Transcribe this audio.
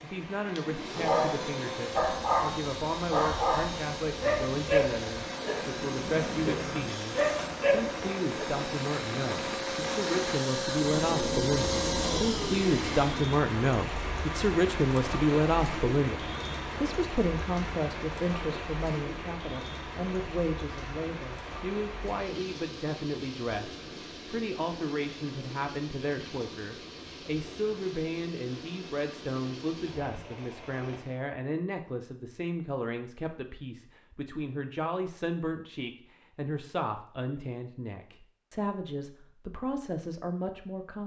He's not an aristocrat to the fingertips. I'll give up all my work, turn Catholic, and go into a nunnery, which will depress you exceedingly. Who please, Dr. Martin, no. It's Sir Richmond was to be let off Belinda. Who please, Dr. Martin, no. It's Sir Richmond was to be let off Belinda. This was put in contrast with interest for money of capital, and with wages of labor. They were quietly but definitely dressed. Pretty alterations had happened to their torture. A silver band and deep red stones lit the dusk of Miss Cranley's hair, and a necklace of the same colorings kept the peace between her jolly sunburnt cheek and her soft untanned neck. Savages, the processes are much more complex.